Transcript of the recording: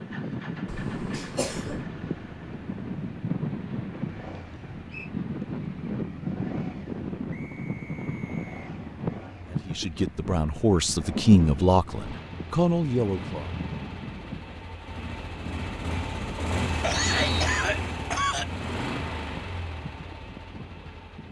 And he should get the brown horse of the King of Lochlin, Conall Yellowclaw.